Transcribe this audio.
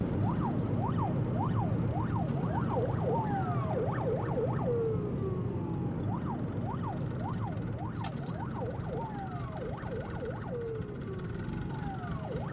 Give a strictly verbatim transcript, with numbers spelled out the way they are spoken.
(no speech)